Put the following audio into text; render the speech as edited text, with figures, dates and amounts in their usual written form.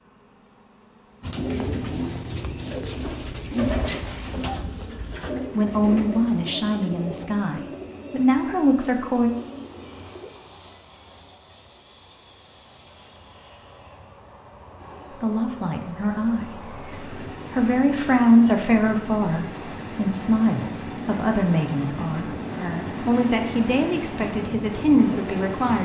When only one is shining in the sky, but now her looks are cold. The love light in her eye. Her very frowns are fairer far, than smiles of other maidens are. Only that he daily expected his attendance would be required.